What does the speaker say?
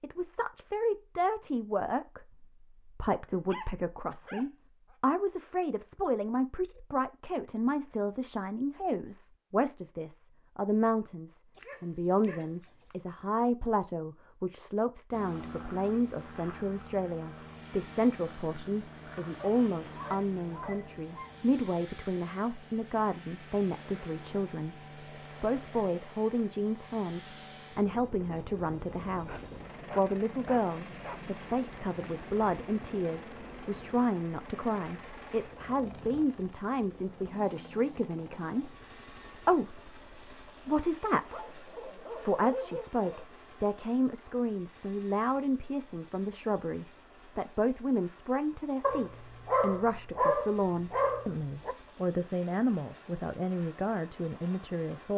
"It was such very dirty work," piped the woodpecker crossly. "I was afraid of spoiling my pretty bright coat and my silver shining hose." West of this are the mountains, and beyond them is a high plateau which slopes down to the plains of Central Australia. This central portion is an almost unknown country. Midway between the house and the garden they met the three children, both boys holding Jean's hand and helping her to run to the house, while the little girl, her face covered with blood and tears, was trying not to cry. "It has been some time since we heard a shriek of any kind. Oh, what is that?" For as she spoke there came a scream so loud and piercing from the shrubbery that both women sprang to their feet and rushed across the lawn. Or the same animal, without any regard to an immaterial soul.